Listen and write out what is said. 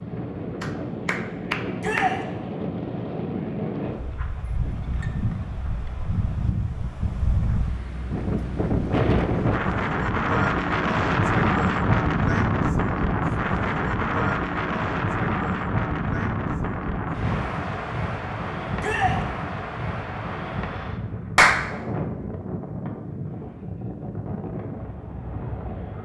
(no speech)